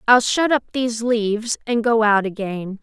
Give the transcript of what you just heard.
I'll shut up these leaves and go out again.